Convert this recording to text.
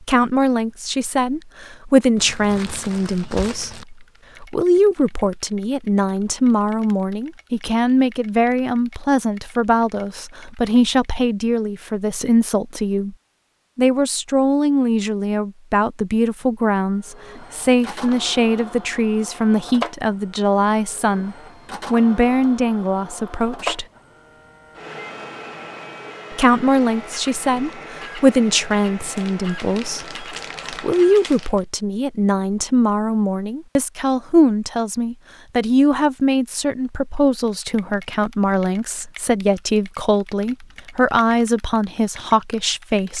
"Count more lengths," she said, with entrancing dimples. "Will you report to me at 9 tomorrow morning?" "He can make it very unpleasant for Baldos, but he shall pay dearly for this insult to you." They were strolling leisurely about the beautiful grounds, safe in the shade of the trees from the heat of the July sun, when Baron Dangloss approached. "Count more lengths," she said, with entrancing dimples. "Will you report to me at 9 tomorrow morning?" "Miss Calhoun tells me that you have made certain proposals to her, Count Marlanx," said Yetive coldly, her eyes upon his hawkish face.